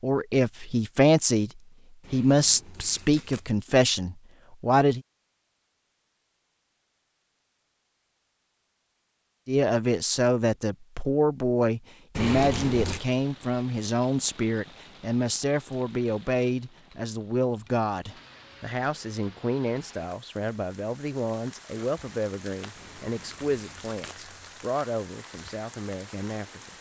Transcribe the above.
or if he fancied he must speak of confession, why did he of it so that the poor boy imagined it came from his own spirit, and must therefore be obeyed as the will of God. The house is in Queen Anne style, surrounded by velvety lawns, a wealth of evergreen and exquisite plants, brought over from South America and Africa.